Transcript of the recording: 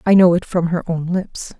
I know it from her own lips.